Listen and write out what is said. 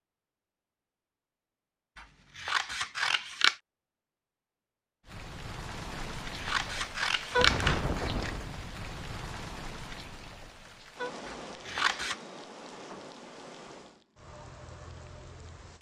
(no speech)